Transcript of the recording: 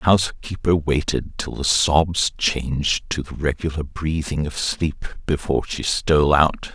Housekeeper waited till the sobs changed to the regular breathing of sleep before she stole out